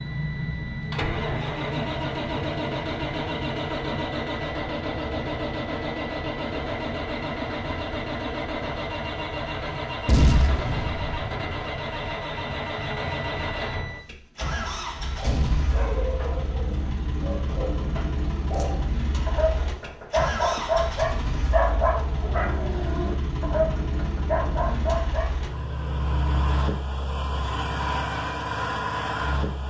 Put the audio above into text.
(no speech)